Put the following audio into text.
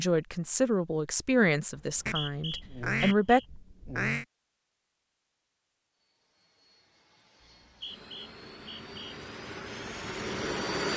enjoyed considerable experience of this kind, and Rebecca